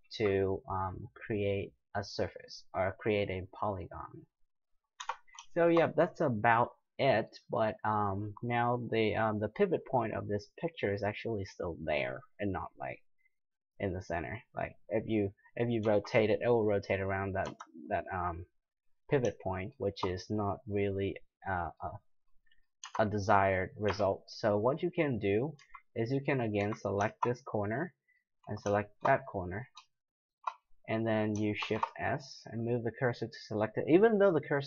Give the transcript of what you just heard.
to create a surface or create a polygon. So yeah, that's about it. But now the pivot point of this picture is actually still there and not like in the center. Like if you rotate it, it will rotate around that pivot point, which is not really a desired result. So what you can do is you can again select this corner and select that corner, and then you Shift S and move the cursor to select it. Even though the cursor